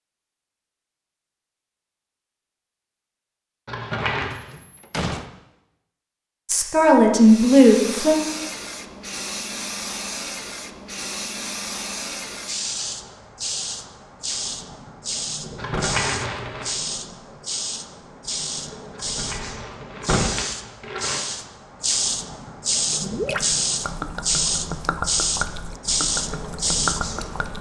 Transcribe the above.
Scarlet and blue, flip.